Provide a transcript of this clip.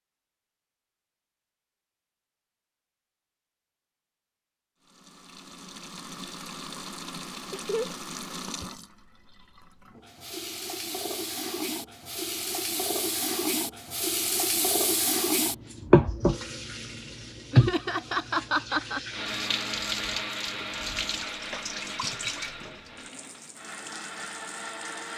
(no speech)